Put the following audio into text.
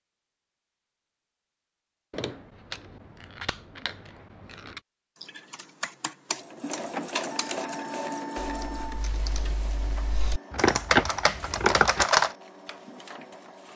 (no speech)